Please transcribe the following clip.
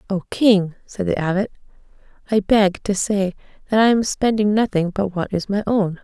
"O king," said the abbot, "I beg to say that I am spending nothing but what is my own."